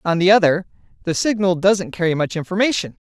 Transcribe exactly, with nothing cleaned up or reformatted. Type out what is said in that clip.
On the other, the signal doesn't carry much information.